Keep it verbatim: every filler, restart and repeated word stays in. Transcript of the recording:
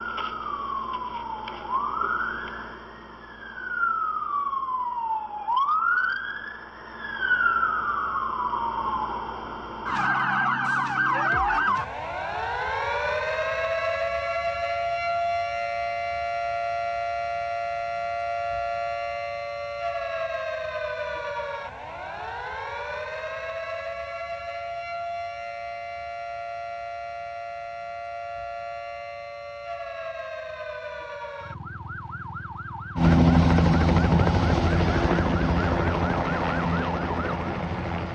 (no speech)